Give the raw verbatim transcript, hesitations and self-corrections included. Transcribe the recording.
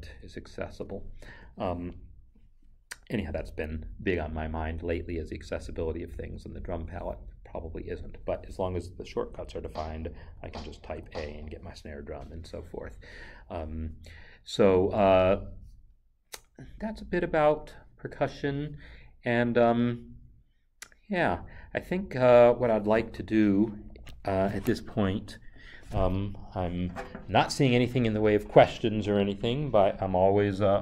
is accessible. Um, anyhow, that's been big on my mind lately, is the accessibility of things, and the drum palette probably isn't. But as long as the shortcuts are defined, I can just type A and get my snare drum and so forth. Um, so uh, that's a bit about percussion. And um, yeah, I think uh, what I'd like to do uh, at this point, um, I'm not seeing anything in the way of questions or anything, but I'm always uh,